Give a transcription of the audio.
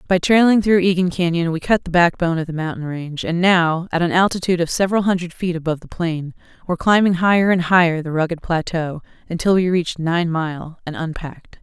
By trailing through Egan Canyon, we cut the backbone of the mountain range, and now, at an altitude of several hundred feet above the plain, we're climbing higher and higher the rugged plateau until we reach 9 Mile and Unpacked.